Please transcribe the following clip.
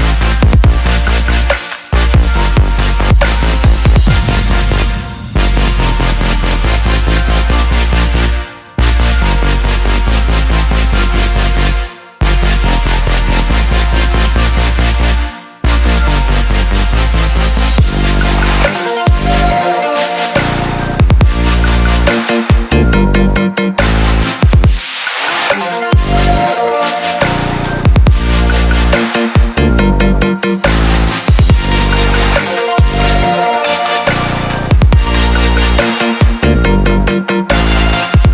(no speech)